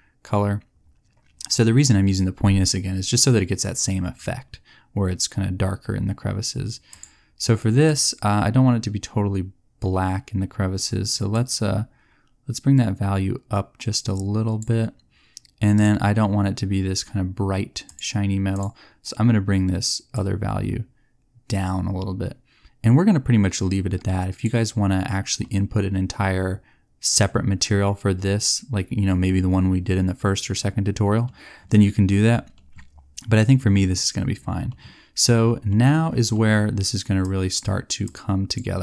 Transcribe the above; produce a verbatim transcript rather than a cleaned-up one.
color. So the reason I'm using the pointiness again is just so that it gets that same effect where it's kind of darker in the crevices. So for this, uh, I don't want it to be totally black in the crevices. So let's uh, let's bring that value up just a little bit. And then I don't want it to be this kind of bright, shiny metal. So I'm going to bring this other value down a little bit. And we're going to pretty much leave it at that. If you guys want to actually input an entire separate material for this, like, you know, maybe the one we did in the first or second tutorial, then you can do that. But I think for me, this is going to be fine. So now is where this is going to really start to come together.